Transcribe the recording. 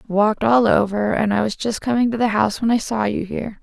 walked all over, and I was just coming to the house when I saw you here.